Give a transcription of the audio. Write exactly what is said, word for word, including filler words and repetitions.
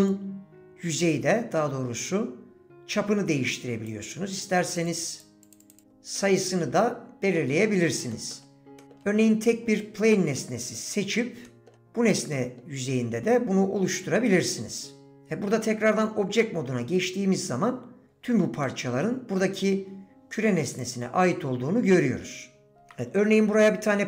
yüzeyde, daha doğrusu çapını değiştirebiliyorsunuz. İsterseniz sayısını da belirleyebilirsiniz. Örneğin tek bir plane nesnesi seçip bu nesne yüzeyinde de bunu oluşturabilirsiniz. E burada tekrardan object moduna geçtiğimiz zaman tüm bu parçaların buradaki küre nesnesine ait olduğunu görüyoruz. Evet, örneğin buraya bir tane